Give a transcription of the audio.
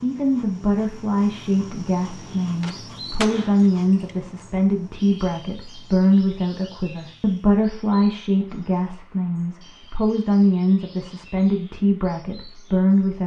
Even the butterfly-shaped gas flames, poised on the ends of the suspended T-bracket, burned without a quiver. The butterfly-shaped gas flames, posed on the ends of the suspended T-bracket, burned without